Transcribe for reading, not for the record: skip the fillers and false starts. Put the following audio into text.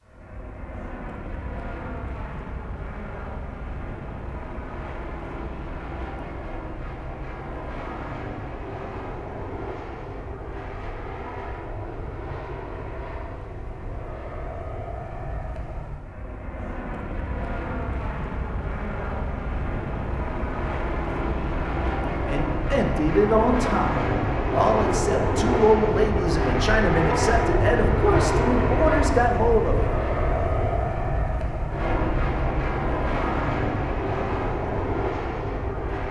Emptied it on top, all except 2 old ladies and a Chinaman accepted, and of course 3 reporters got hold of it.